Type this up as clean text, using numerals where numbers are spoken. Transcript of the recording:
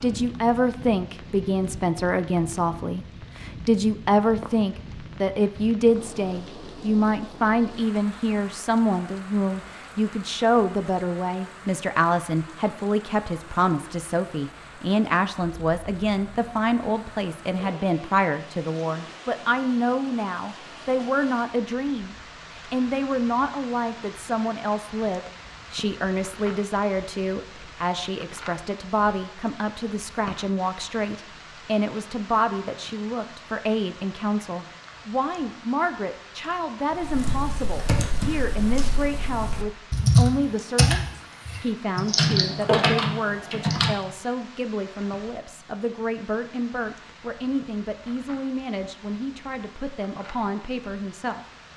"Did you ever think," began Spencer again softly, "did you ever think that if you did stay, you might find even here someone to whom you could show the better way?" Mr. Allison had fully kept his promise to Sophie, and Ashlands was again the fine old place it had been prior to the war. "But I know now they were not a dream, and they were not a life that someone else lived." She earnestly desired to, as she expressed it to Bobby, come up to the scratch and walk straight, and it was to Bobby that she looked for aid and counsel. "Why, Margaret, child, that is impossible. Here in this great house with only the servants?" He found, too, that the big words which fell so glibly from the lips of the great Bert and Bert were anything but easily managed when he tried to put them upon paper himself.